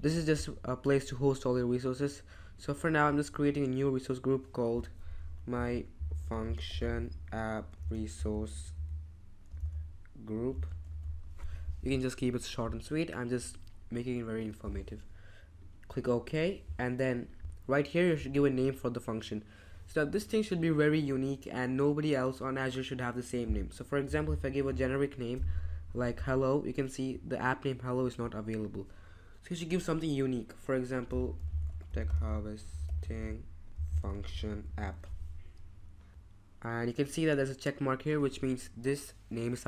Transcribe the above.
This is just a place to host all your resources. So for now, I'm just creating a new resource group called my function app resource group. You can just keep it short and sweet. I'm just making it very informative. Click OK, and then right here you should give a name for the function. So this thing should be very unique and nobody else on Azure should have the same name. So for example, if I give a generic name like hello, you can see the app name hello is not available. So you should give something unique. For example, tech harvesting function app. And you can see that there's a check mark here, which means this name is